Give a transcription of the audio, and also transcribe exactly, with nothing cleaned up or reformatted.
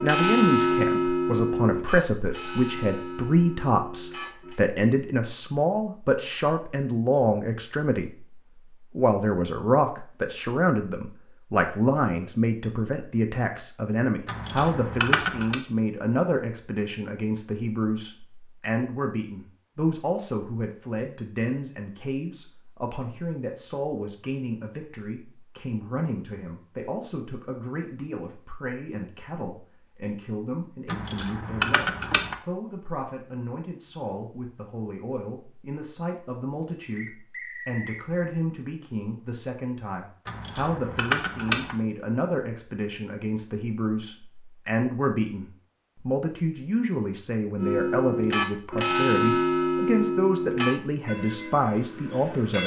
Now the enemy's camp was upon a precipice which had three tops that ended in a small but sharp and long extremity, while there was a rock that surrounded them, like lines made to prevent the attacks of an enemy. How the Philistines made another expedition against the Hebrews, and were beaten. Those also who had fled to dens and caves, upon hearing that Saul was gaining a victory, came running to him. They also took a great deal of prey and cattle, and killed them and ate them with their blood. So the prophet anointed Saul with the holy oil in the sight of the multitude, and declared him to be king the second time. How the Philistines made another expedition against the Hebrews, and were beaten. Multitudes usually say when they are elevated with prosperity, against those that lately had despised the authors of it.